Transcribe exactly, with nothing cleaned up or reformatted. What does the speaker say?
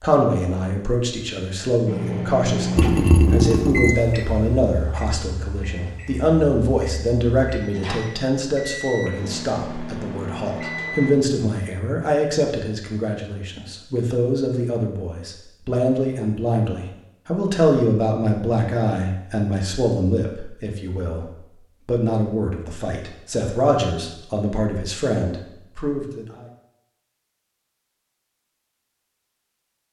Conway and I approached each other slowly and cautiously, as if we were bent upon another hostile collision. The unknown voice then directed me to take ten steps forward and stop at the word halt. Convinced of my error, I accepted his congratulations, with those of the other boys, blandly and blindly. I will tell you about my black eye and my swollen lip, if you will, but not a word of the fight. Seth Rogers, on the part of his friend, proved that I